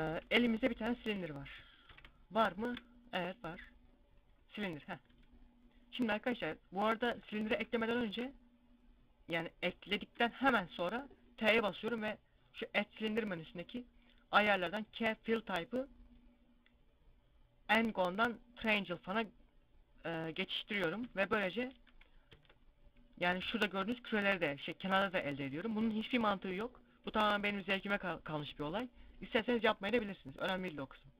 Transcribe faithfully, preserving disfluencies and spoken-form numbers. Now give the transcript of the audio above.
Ee, elimizde bir tane silindir var. Var mı? Evet var. Silindir. Heh. Şimdi arkadaşlar bu arada silindiri eklemeden önce, yani ekledikten hemen sonra T'ye basıyorum ve şu Add Cylinder menüsündeki ayarlardan K Fill Type'ı N-Gon'dan Triangle Fan'a e, geçiştiriyorum ve böylece yani şurada gördüğünüz küreleri de şey kenarda da elde ediyorum. Bunun hiçbir mantığı yok. Bu tamamen benim zevkime kal kalmış bir olay. İsterseniz yapmayı da bilirsiniz. Önemli değil o kısım.